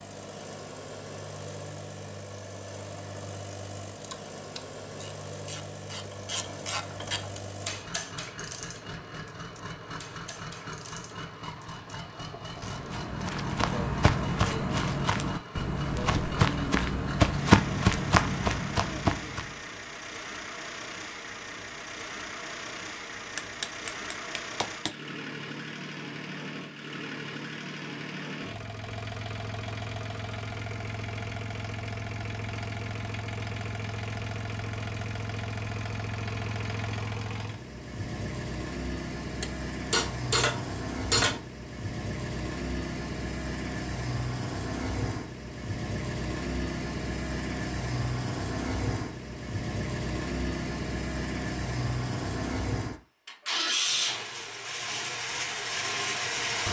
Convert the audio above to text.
(no speech)